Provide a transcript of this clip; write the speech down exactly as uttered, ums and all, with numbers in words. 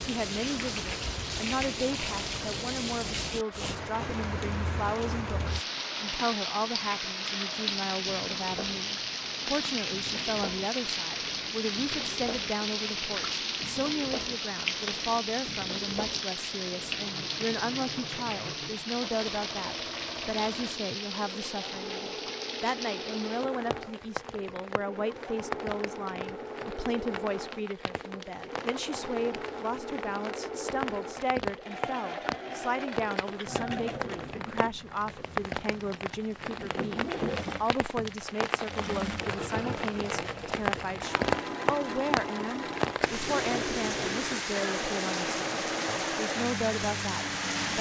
He had many visitors, and not a day passed without one or more of the schoolgirls dropping in to bring her flowers and books, and tell her all the happenings in the juvenile world of Avonlea. Fortunately, she fell on the other side, where the roof extended down over the porch, so nearly to the ground that a fall therefrom was a much less serious thing. You're an unlucky child, there's no doubt about that, but as you say, you'll have the suffering of it. That night, when Marilla went up to the east gable, where a white-faced girl was lying, a plaintive voice greeted her from the bed. Then she swayed, lost her balance, stumbled, staggered, and fell, sliding down over the sun-baked roof and crashing off it through the tangle of Virginia creeper beam, all before the dismayed circle below could give a simultaneous, terrified shriek. "Oh, where, Anne?" Before Anne could answer, Missus Barry appeared on the scene. There's no doubt about that.